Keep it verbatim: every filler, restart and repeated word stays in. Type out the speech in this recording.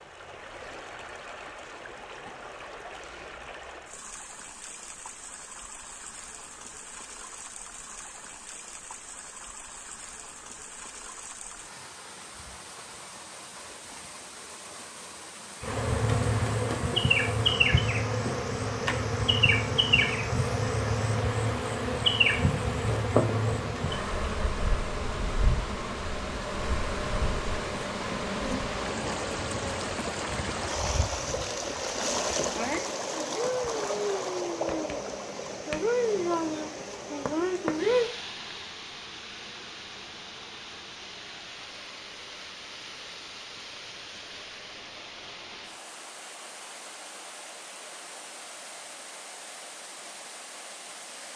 (no speech)